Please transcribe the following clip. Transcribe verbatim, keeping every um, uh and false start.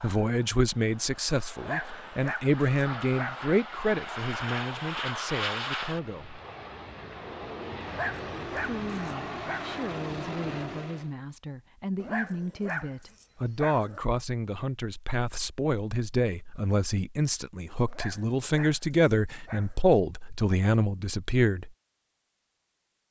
The voyage was made successfully, and Abraham gained great credit for his management and sale of the cargo. Shiro was waiting for his master and the evening tidbit. A dog crossing the hunter's path spoiled his day, unless he instantly hooked his little fingers together and pulled till the animal disappeared.